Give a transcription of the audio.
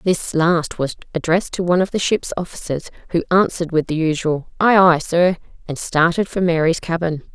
This last was addressed to one of the ship's officers, who answered with the usual "Aye, aye, sir," and started for Mary's cabin.